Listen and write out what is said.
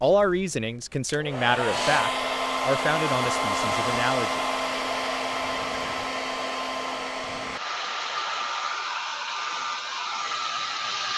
All our reasonings concerning matter of fact are founded on a species of analogy.